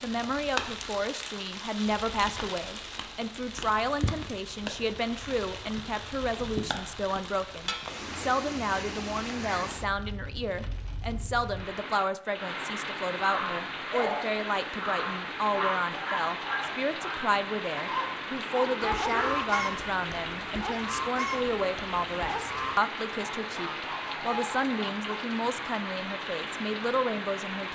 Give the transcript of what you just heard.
The memory of her forest dream had never passed away, and through trial and temptation she had been true and kept her resolution still unbroken. Seldom now did the warning bells sound in her ear, and seldom did the flower's fragrance cease to float about her, or the fairy light to brighten all whereon it fell. Spirits of pride were there, who folded their shadowy garments round them, and turned scornfully away from all the rest. Softly kissed her cheek, while the sunbeams, looking most kindly in her face, made little rainbows in her